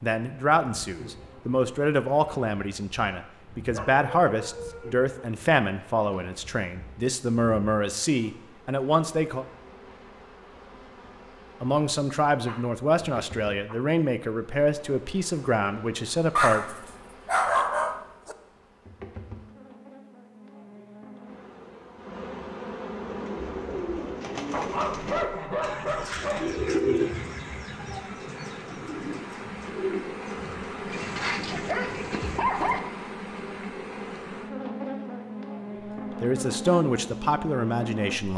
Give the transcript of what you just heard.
Then drought ensues, the most dreaded of all calamities in China, because bad harvests, dearth, and famine follow in its train. This the Mura-Muras see, and at once they call... Among some tribes of northwestern Australia, the rainmaker repairs to a piece of ground which is set apart There is a stone which the popular imagination